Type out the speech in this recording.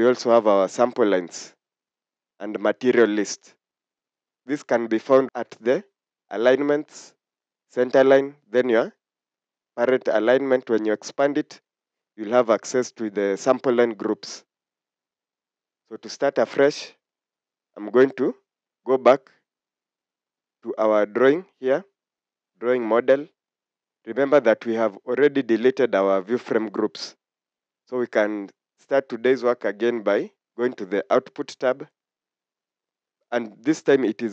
We also have our sample lines and material list. This can be found at the alignments, center line, then your parent alignment. When you expand it, you'll have access to the sample line groups. So to start afresh, I'm going to go back to our drawing here, drawing model. Remember that we have already deleted our view frame groups. So we can start today's work again by going to the output tab. And this time it is